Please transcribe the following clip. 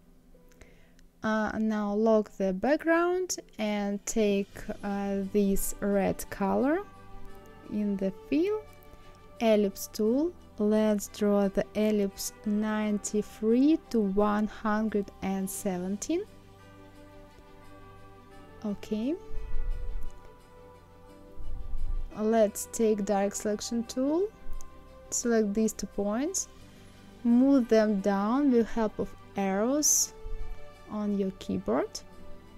Now lock the background and take this red color in the fill, ellipse tool. Let's draw the ellipse 93 to 117. Okay. Let's take direct selection tool, select these 2 points, move them down with help of arrows on your keyboard.